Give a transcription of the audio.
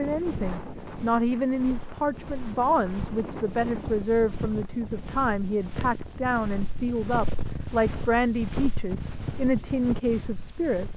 in anything, not even in his parchment bonds, which the better preserved from the tooth of time he had packed down and sealed up, like brandy peaches, in a tin case of spirit.